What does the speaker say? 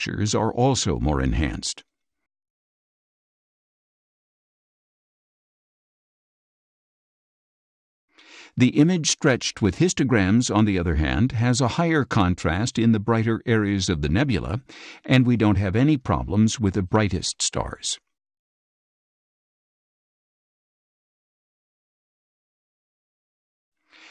structures are also more enhanced. The image stretched with histograms, on the other hand, has a higher contrast in the brighter areas of the nebula, and we don't have any problems with the brightest stars.